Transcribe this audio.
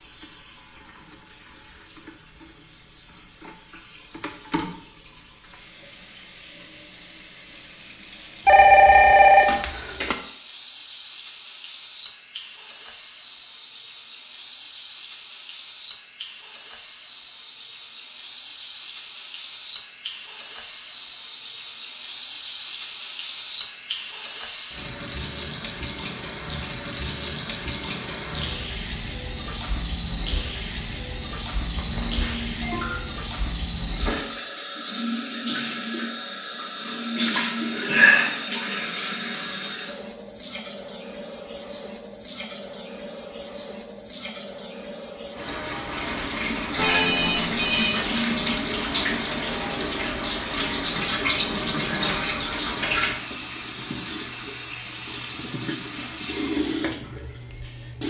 (no speech)